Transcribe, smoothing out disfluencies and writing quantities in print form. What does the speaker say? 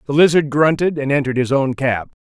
The lizard grunted and entered his own cab.